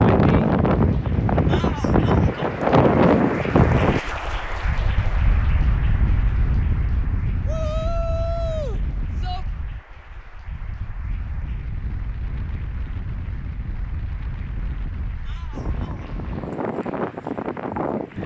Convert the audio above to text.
(no speech)